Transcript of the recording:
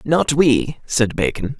"Not we," said Bacon.